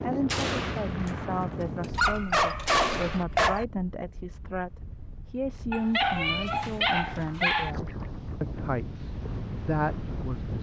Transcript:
Alan satisfied himself that Raskolnikov was not frightened at his threat. He assumed a neutral and friendly air. The kites. That was the